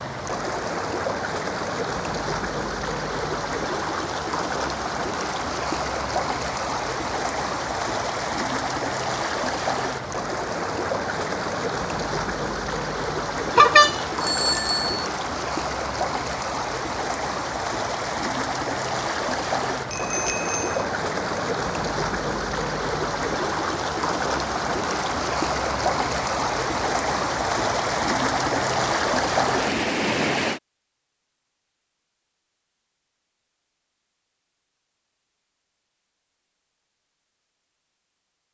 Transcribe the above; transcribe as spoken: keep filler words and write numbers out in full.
(no speech)